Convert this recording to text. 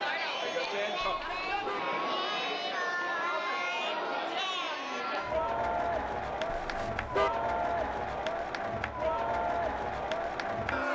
(no speech)